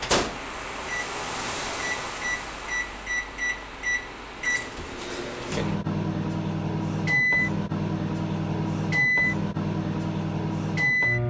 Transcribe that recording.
Okay.